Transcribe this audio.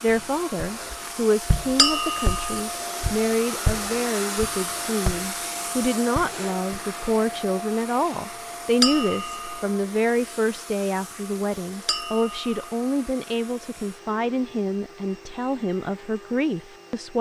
Their father, who was king of the country, married a very wicked queen, who did not love the poor children at all. They knew this from the very first day after the wedding. Oh, if she'd only been able to confide in him and tell him of her grief.